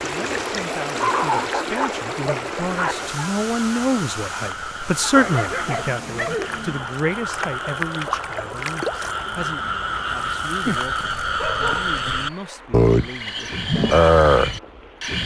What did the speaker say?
That 10,000 feet of expansion would have brought us to no one knows what height. But certainly, he calculated, to the greatest height ever reached by a balloon. Hasn't it? That's usual. Must be